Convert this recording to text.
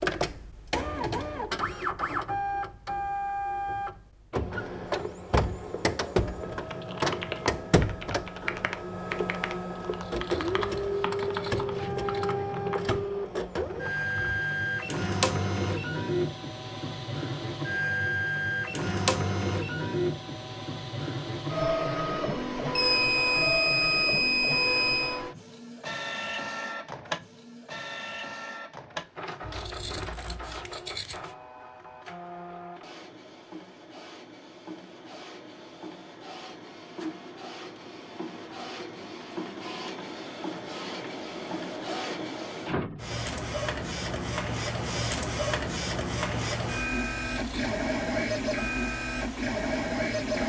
(no speech)